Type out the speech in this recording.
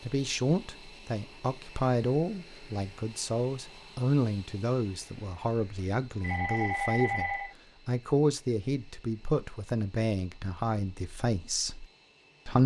To be short, they occupied all, like good souls, only to those that were horribly ugly and ill-favoured. I caused their head to be put within a bag to hide their face.